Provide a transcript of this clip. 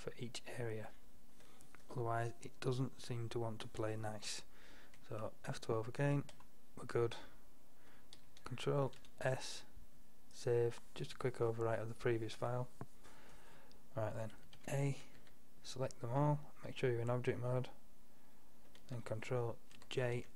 for each area. Otherwise it doesn't seem to want to play nice. So F12 again, we're good. Control S, save, just a quick overwrite of the previous file. Right then, A, select them all, make sure you're in object mode, then Control J,